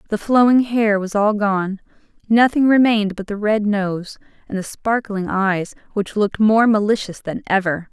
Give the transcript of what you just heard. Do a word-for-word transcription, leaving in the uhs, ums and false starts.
The flowing hair was all gone. Nothing remained but the red nose and the sparkling eyes, which looked more malicious than ever.